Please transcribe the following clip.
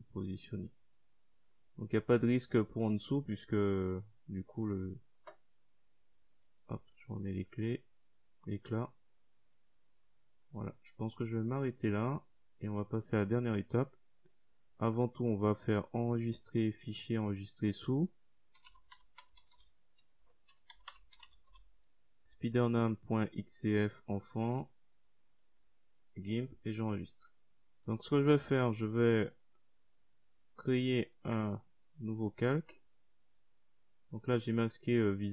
positionner. Donc il n'y a pas de risque pour en dessous puisque du coup hop, je remets les clés, éclat. Voilà, je pense que je vais m'arrêter là et on va passer à la dernière étape. Avant tout, on va faire enregistrer fichier, enregistrer sous spidername.xcf enfant GIMP et j'enregistre. Donc ce que je vais faire, je vais créer un nouveau calque. Donc là j'ai masqué